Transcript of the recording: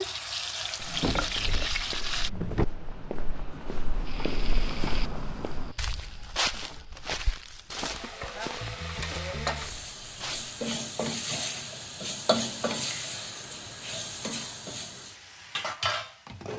(no speech)